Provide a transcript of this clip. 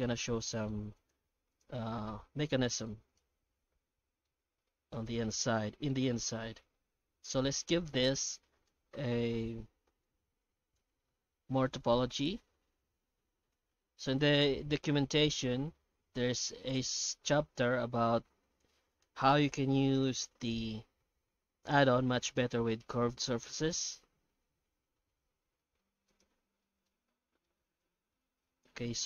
gonna show some mechanism on the inside, So let's give this a more topology. So in the documentation, there's a chapter about how you can use the add-on much better with curved surfaces. Okay,